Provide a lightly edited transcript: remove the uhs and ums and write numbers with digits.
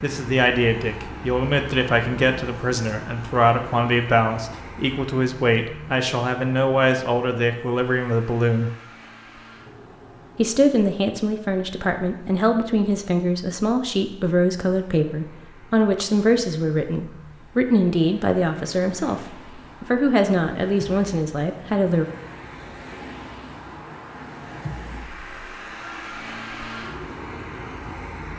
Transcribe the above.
This is the idea, Dick. You'll admit that if I can get to the prisoner and throw out a quantity of ballast equal to his weight, I shall have in no wise altered the equilibrium of the balloon. He stood in the handsomely furnished apartment and held between his fingers a small sheet of rose-colored paper, on which some verses were written indeed by the officer himself, for who has not, at least once in his life, had a lyric.